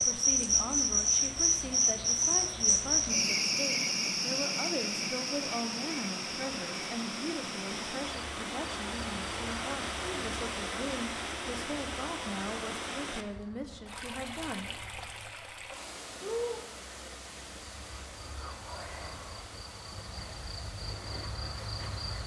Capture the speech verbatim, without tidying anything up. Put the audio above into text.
Proceeding onward, she perceived that besides the apartments of state, there were others filled with all manner of treasures, and beautiful and perfect productions of nature and art. The wicked queen, whose whole thought now was to repair the mischief she had done.